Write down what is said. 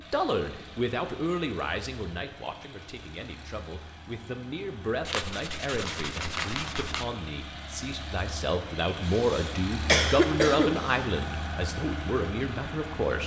Dullard, without early rising or night watching or taking any trouble, with the mere breath of knight-errantry that breathed upon thee, seest thyself without more ado governor of an island, as though it were a mere matter of course.